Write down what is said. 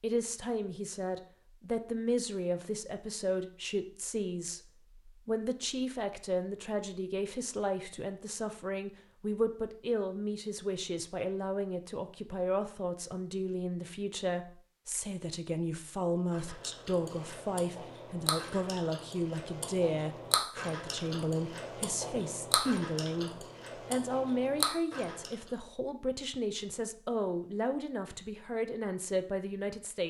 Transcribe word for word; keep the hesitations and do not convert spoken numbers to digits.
It is time, he said, that the misery of this episode should cease. When the chief actor in the tragedy gave his life to end the suffering, we would but ill meet his wishes by allowing it to occupy our thoughts unduly in the future. Say that again, you foul-mouthed dog of five, and I'll gavalock you like a deer, cried the Chamberlain, his face tingling. And I'll marry her yet if the whole British nation says "oh" loud enough to be heard and answered by the United States.